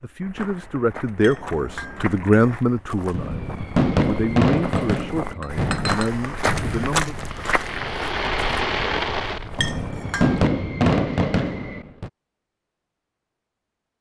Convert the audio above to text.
The fugitives directed their course to the Grand Manitoulin Island, where they remained for a short time, and then the number...